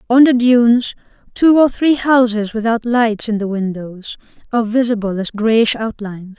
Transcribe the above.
On the dunes, 2 or 3 houses without lights in the windows are visible as greyish outlines.